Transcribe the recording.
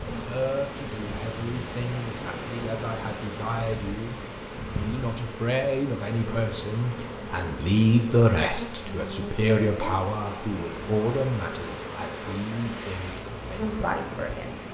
Observe to do everything exactly as I have desired you. Be not afraid of any person, and leave the rest to a superior power who will order matters as he thinks fit. Right, Scorpions.